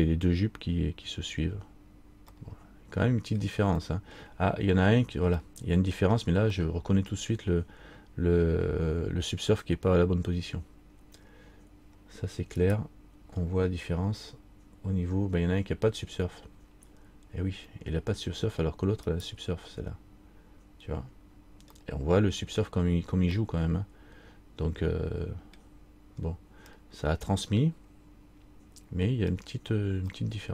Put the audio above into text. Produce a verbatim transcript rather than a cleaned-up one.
les deux jupes qui, qui se suivent. Bon, quand même une petite différence. Hein. Ah, il y en a un qui, voilà, il y a une différence, mais là je reconnais tout de suite le, le, le subsurf qui n'est pas à la bonne position. Ça c'est clair, on voit la différence au niveau, ben, il y en a un qui n'a pas de subsurf. Et oui, il n'a pas de subsurf alors que l'autre a le subsurf, c'est là. Tu vois. Et on voit le subsurf comme il, comme il joue quand même. Hein. Donc, euh, bon, ça a transmis, mais il y a une petite, une petite différence.